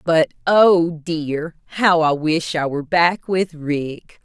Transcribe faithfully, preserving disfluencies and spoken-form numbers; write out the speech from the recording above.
But oh dear, how I wish I were back with Rick.